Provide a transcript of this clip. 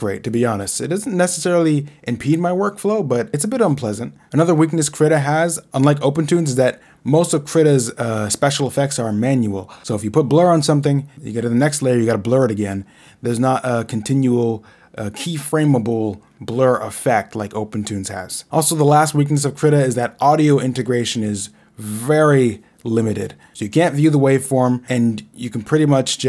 great, to be honest. It doesn't necessarily impede my workflow, but it's a bit unpleasant. Another weakness Krita has, unlike OpenTunes, is that most of Krita's special effects are manual. So if you put blur on something, you go to the next layer, you got to blur it again. There's not a continual keyframeable blur effect like OpenTunes has. Also, the last weakness of Krita is that audio integration is very limited. So you can't view the waveform, and you can pretty much just